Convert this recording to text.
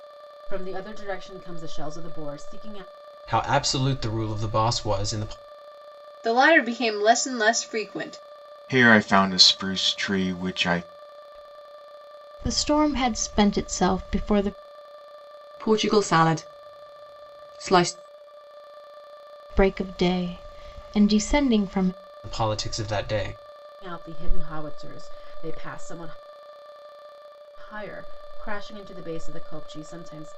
From the other direction comes the shells of the boar, seeking out how absolute the rule of the boss was in the... The latter became less and less frequent. Here I found a spruce tree which I... The storm had spent itself before the... Portugal salad. Sliced... break of day, and descending from... the politics of that day. Out the hidden howitzers, they passed someone higher, crashing into the base of the kopje, sometimes